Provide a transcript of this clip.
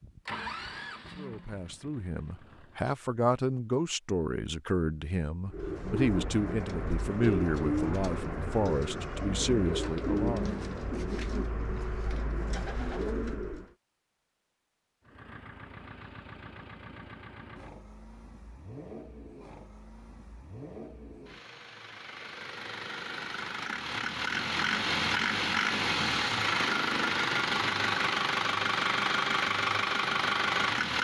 A thrill passed through him. Half-forgotten ghost stories occurred to him, but he was too intimately familiar with the life of the forest to be seriously alarmed.